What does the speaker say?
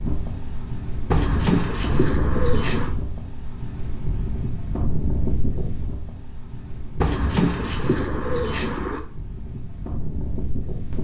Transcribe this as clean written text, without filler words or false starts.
(no speech)